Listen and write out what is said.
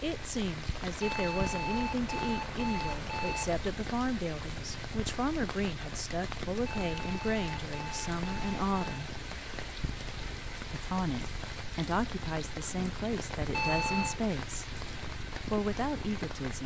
It seemed as if there wasn't anything to eat anywhere except at the farm buildings, which Farmer Green had stuffed full of hay and grain during the summer and autumn. It's haunted, and occupies the same place that it does in space. For without egotism,